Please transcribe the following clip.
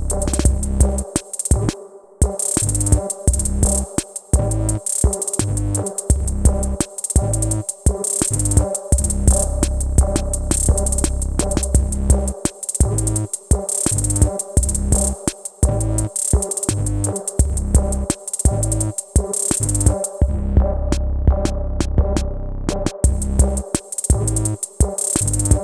(no speech)